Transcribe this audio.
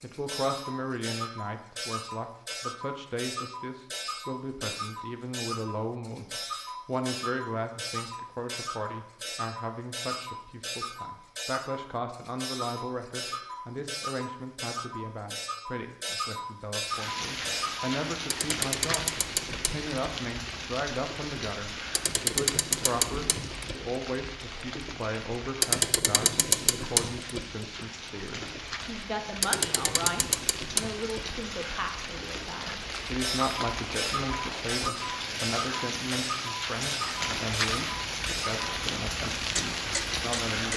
It will cross the meridian at night, worse luck, but such days as this will be present even with a low moon. One is very glad to think the Croatia party are having such a peaceful time. Backlash caused an unreliable record, and this arrangement had to be a bad critic, reflected Bella Fortune. I never could see it myself. Taken up means dragged up from the gutter. The British proper always proceeded by overcast skies in accordance with Vincent's theory. He's got the money all right, and a little twinkle past in his eye. It is not like a gentleman to say that another gentleman is his friend, and he is. That's not